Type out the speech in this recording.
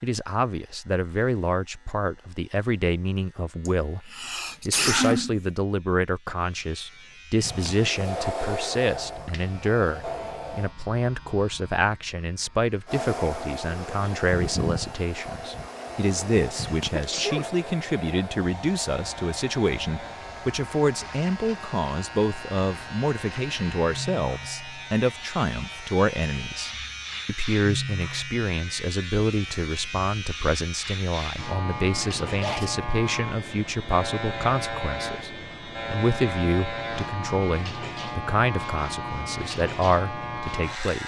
It is obvious that a very large part of the everyday meaning of will is precisely the deliberate or conscious disposition to persist and endure in a planned course of action in spite of difficulties and contrary solicitations. It is this which has chiefly contributed to reduce us to a situation which affords ample cause both of mortification to ourselves and of triumph to our enemies. It appears in experience as ability to respond to present stimuli on the basis of anticipation of future possible consequences, and with a view to controlling the kind of consequences that are to take place.